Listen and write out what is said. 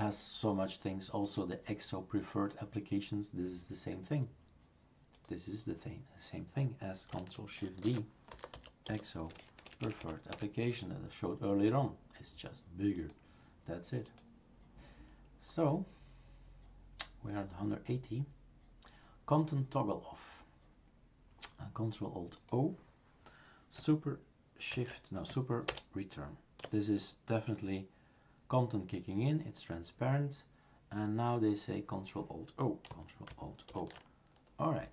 has so much things. Also the EXO preferred applications, this is the same thing. This is the same thing as Ctrl-Shift-D. EXO preferred application that I showed earlier on. It's just bigger. That's it. So we are at 180. Content toggle off. Ctrl-Alt-O. Super return. This is definitely content kicking in. It's transparent. And now they say Ctrl-Alt-O. Ctrl-Alt-O. Alright.